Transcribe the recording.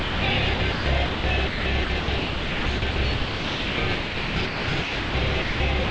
(no speech)